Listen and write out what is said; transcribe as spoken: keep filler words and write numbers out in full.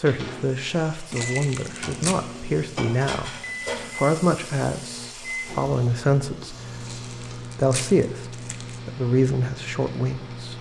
Certes, the shafts of wonder should not pierce thee now, forasmuch as, following the senses, thou seest that the reason has short wings.